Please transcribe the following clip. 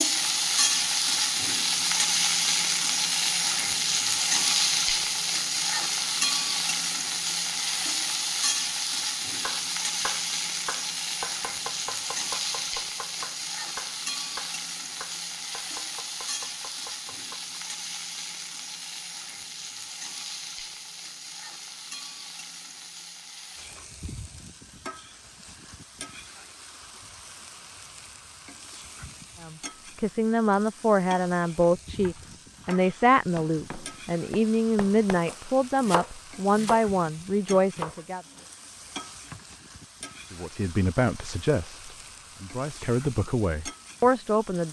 Kissing them on the forehead and on both cheeks, and they sat in the loop, and evening and midnight pulled them up, one by one, rejoicing together. What he had been about to suggest, and Bryce carried the book away. Forced open the